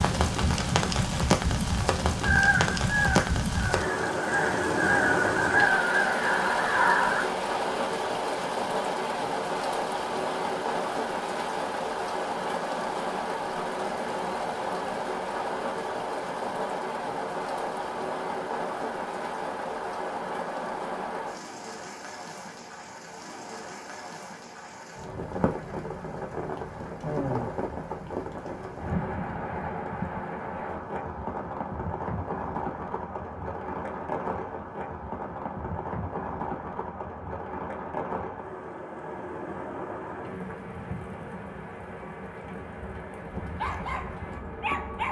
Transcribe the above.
(no speech)